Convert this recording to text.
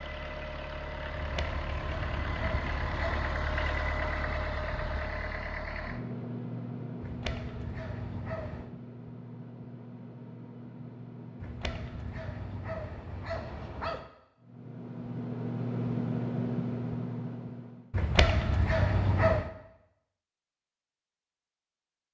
(no speech)